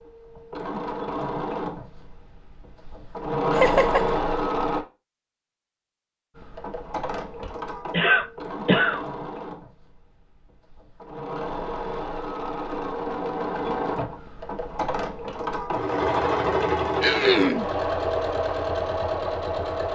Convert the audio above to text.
(no speech)